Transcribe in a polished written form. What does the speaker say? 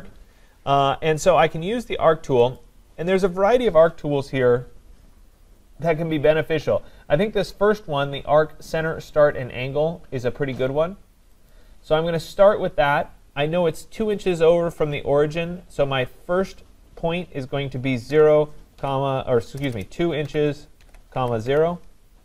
And so I can use the arc tool, and there's a variety of arc tools here that can be beneficial. I think this first one, the arc center, start, and angle, is a pretty good one. So I'm going to start with that. I know it's 2 inches over from the origin, so my first point is going to be 2 inches, 0.